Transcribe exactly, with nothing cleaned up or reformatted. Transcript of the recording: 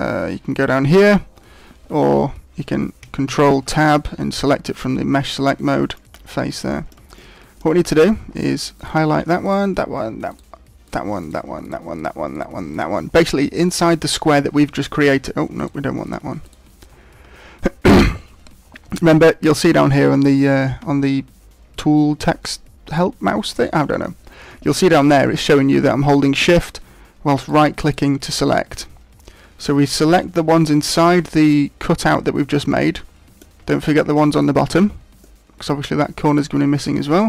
uh, you can go down here, or you can control tab and select it from the mesh select mode face there. What we need to do is highlight that one, that one, that that one, that one, that one, that one, that one, that one. Basically inside the square that we've just created. Oh no, we don't want that one. Remember, you'll see down here on the uh, on the tool text help mouse thing, I don't know. You'll see down there it's showing you that I'm holding shift whilst right clicking to select. So we select the ones inside the cutout that we've just made. Don't forget the ones on the bottom, because obviously that corner is going to be missing as well.